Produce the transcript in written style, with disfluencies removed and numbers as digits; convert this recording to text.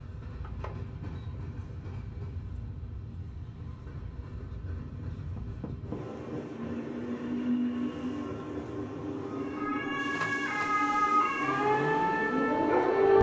(no speech)